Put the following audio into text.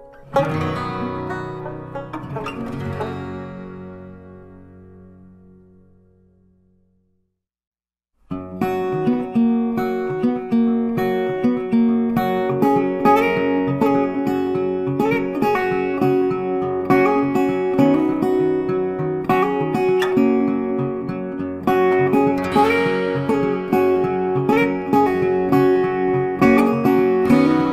(no speech)